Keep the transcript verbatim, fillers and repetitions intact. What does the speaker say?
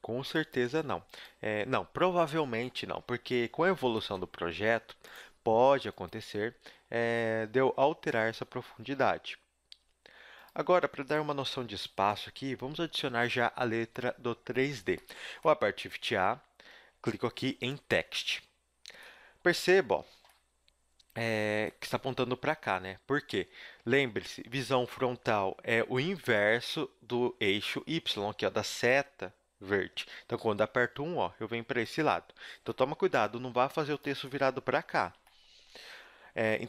Com certeza não. É, não, provavelmente não, porque com a evolução do projeto pode acontecer é, de eu alterar essa profundidade. Agora, para dar uma noção de espaço aqui, vamos adicionar já a letra do três D. Eu aperto Shift A, clico aqui em Text. Perceba, ó, é, que está apontando para cá, né? Por quê? Lembre-se, visão frontal é o inverso do eixo Y, aqui, ó, da seta verde. Então, quando aperto um, ó, eu venho para esse lado. Então, toma cuidado, não vá fazer o texto virado para cá. É,